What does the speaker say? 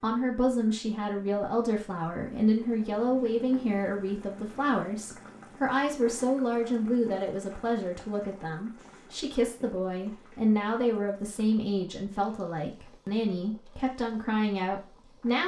On her bosom she had a real elderflower, and in her yellow waving hair a wreath of the flowers. Her eyes were so large and blue that it was a pleasure to look at them. She kissed the boy, and now they were of the same age and felt alike. Nanny kept on crying out, "Now